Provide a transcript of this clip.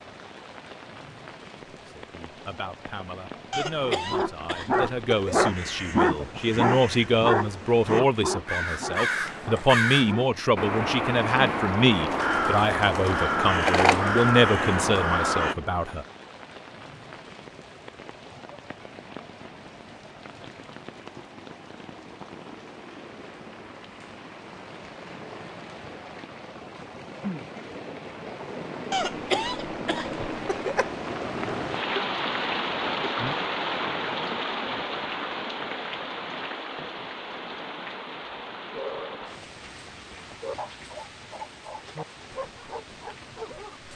About Pamela. But no, not I. Let her go as soon as she will. She is a naughty girl and has brought all this upon herself, and upon me more trouble than she can have had from me. But I have overcome it all and will never concern myself about her.